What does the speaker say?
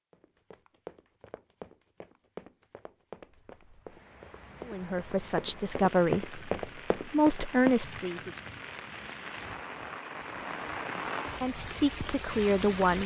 Her for such discovery. Most earnestly did and seek to clear the one